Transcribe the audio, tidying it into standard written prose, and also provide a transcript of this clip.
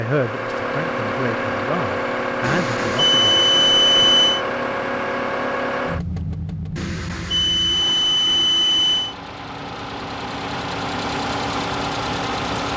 I heard Mr. Franklin Drake had arrived and had been offered the